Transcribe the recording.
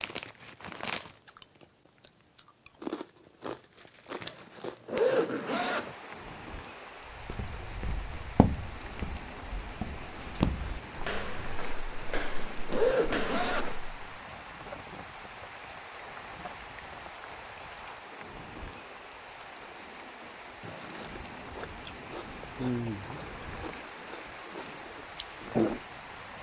Mm.